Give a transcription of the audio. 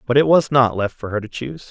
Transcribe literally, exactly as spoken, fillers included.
but it was not left for her to choose.